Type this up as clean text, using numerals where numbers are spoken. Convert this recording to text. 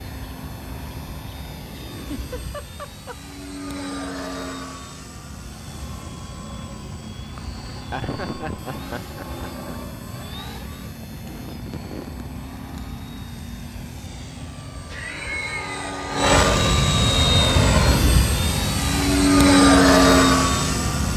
(no speech)